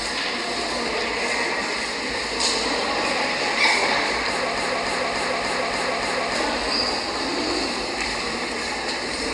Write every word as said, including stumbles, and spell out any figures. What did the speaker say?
(no speech)